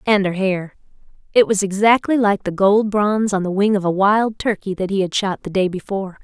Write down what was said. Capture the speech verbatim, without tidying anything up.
And her hair. It was exactly like the gold bronze on the wing of a wild turkey that he had shot the day before.